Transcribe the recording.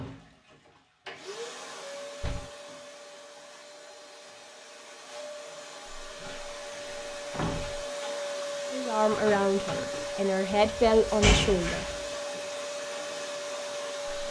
His arm around her, and her head fell on his shoulder.